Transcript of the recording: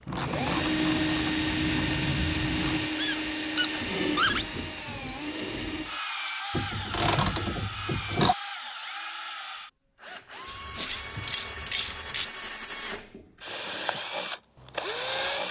(no speech)